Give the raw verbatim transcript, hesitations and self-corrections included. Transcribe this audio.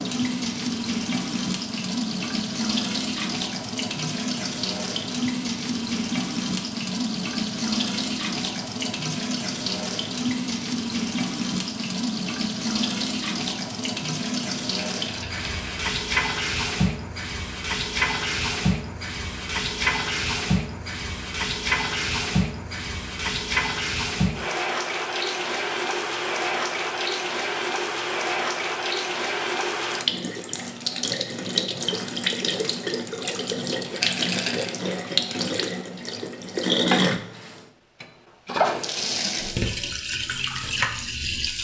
(no speech)